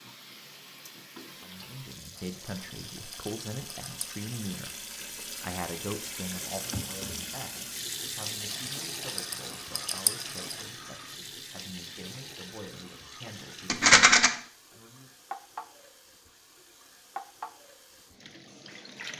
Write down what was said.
Mid-country with cold minutes and extreme near. I had a goat skin of alternate and bag, having the seasonally covered bowl for hours closer inspection, having been getting the boiler with candles to